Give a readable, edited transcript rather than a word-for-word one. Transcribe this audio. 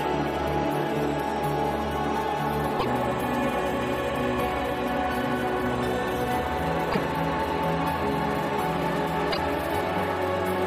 (no speech)